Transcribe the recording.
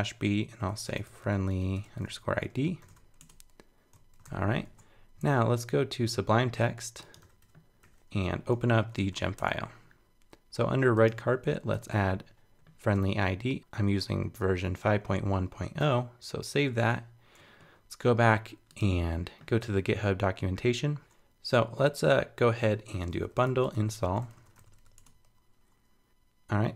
b, and I'll say friendly_ID. All right, now let's go to Sublime Text and open up the gem file. So under red carpet, let's add friendly ID. I'm using version 5.1.0, so save that. Let's go back and go to the GitHub documentation. So let's go ahead and do a bundle install. All right,